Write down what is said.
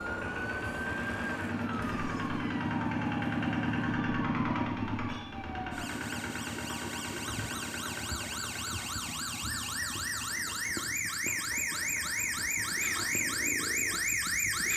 (no speech)